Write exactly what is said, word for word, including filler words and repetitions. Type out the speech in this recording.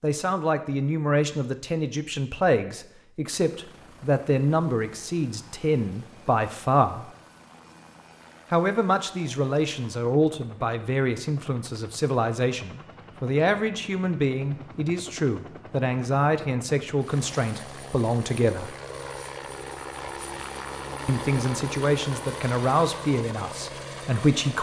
They sound like the enumeration of the ten Egyptian plagues, except that their number exceeds ten by far. However much these relations are altered by various influences of civilization, for the average human being, it is true that anxiety and sexual constraint belong together. In things and situations that can arouse fear in us, and which he